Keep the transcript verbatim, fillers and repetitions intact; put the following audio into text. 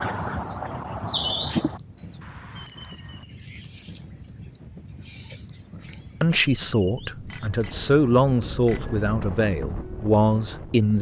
She sought, and had so long sought without avail, was in